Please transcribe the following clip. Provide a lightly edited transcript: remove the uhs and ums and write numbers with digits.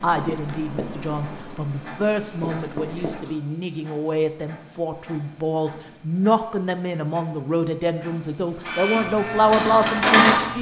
"I did indeed, Mr. John. From the first moment when you used to be nigging away at them 4-tree balls, knocking them in among the rhododendrons as though there wasn't no flower blossoms the next year.